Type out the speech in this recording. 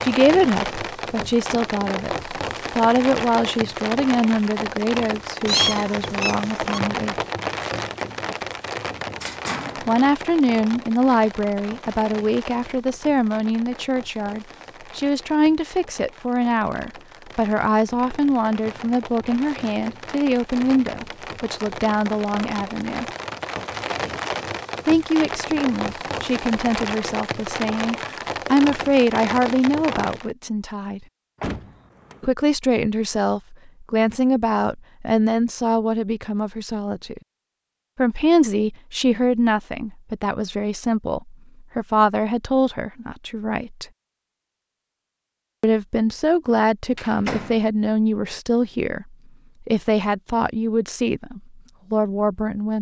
She gave it up, but she still thought of it. Thought of it while she strolled again under the great oaks whose shadows were long upon the earth. One afternoon, in the library, about a week after the ceremony in the churchyard, she was trying to fix it for an hour, but her eyes often wandered from the book in her hand to the open window, which looked down the long avenue. "Thank you extremely," she contented herself with saying. "I'm afraid I hardly know about Whitsuntide." Quickly straightened herself, glancing about, and then saw what had become of her solitude. From Pansy she heard nothing, but that was very simple. Her father had told her not to write. "They would have been so glad to come if they had known you were still here, if they had thought you would see them," Lord Warburton went